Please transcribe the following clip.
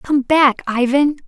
Come back, Ivan!